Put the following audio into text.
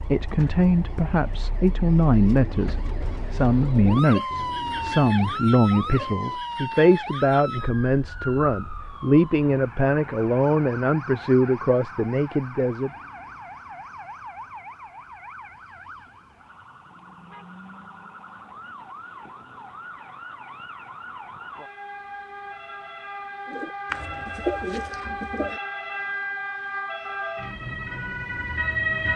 It contained perhaps 8 or 9 letters, some mere notes, some long epistles. He faced about and commenced to run, leaping in a panic alone and unpursued across the naked desert.